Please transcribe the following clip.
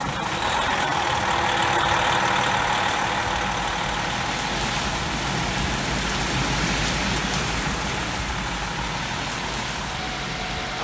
(no speech)